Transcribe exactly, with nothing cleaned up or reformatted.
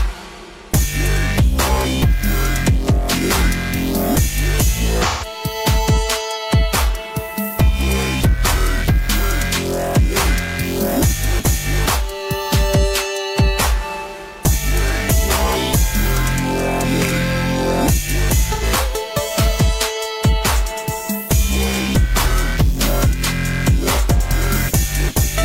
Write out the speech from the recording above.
(no speech)